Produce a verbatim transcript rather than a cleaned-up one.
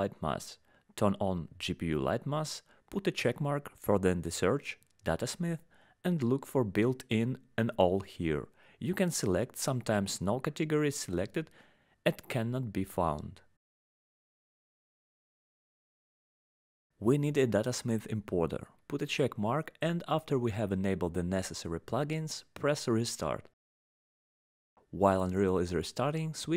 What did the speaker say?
Lightmass. Turn on G P U Lightmass, put a checkmark further in the search, Datasmith, and look for built-in and all here. You can select, sometimes no category is selected and cannot be found. We need a Datasmith importer. Put a check mark, and after we have enabled the necessary plugins, press restart. While Unreal is restarting, switch